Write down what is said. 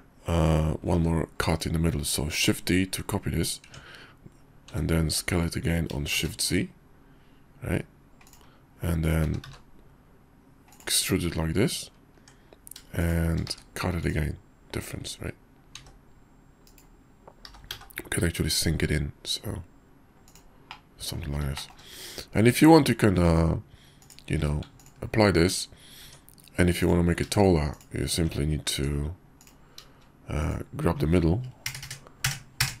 one more cut in the middle. So Shift D to copy this, and then scale it again on Shift Z, right? And then extrude it like this, and cut it again. Difference, right? You can actually sink it in, so something like this. And if you want, you can, you know, apply this. And if you want to make it taller, you simply need to grab the middle